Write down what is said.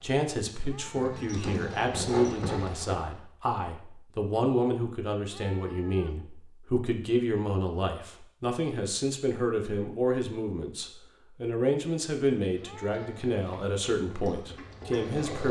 Chance has pitchforked you here absolutely to my side. I, the one woman who could understand what you mean, who could give your Mona life. Nothing has since been heard of him or his movements, and arrangements have been made to drag the canal at a certain point. Came his